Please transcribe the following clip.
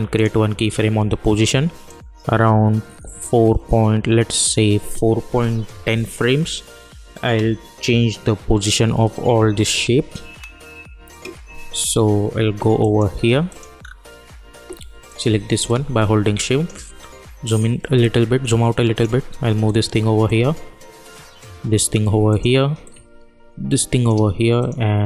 create one keyframe on the position around 4.10 frames. I'll change the position of all this shape. So I'll go over here, select this one by holding shift, zoom in a little bit, zoom out a little bit. I'll move this thing over here, this thing over here, this thing over here, and